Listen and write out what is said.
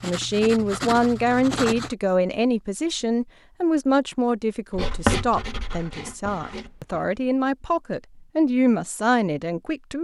The machine was one guaranteed to go in any position and was much more difficult to stop than to start. Authority in my pocket, and you must sign it, and quick too.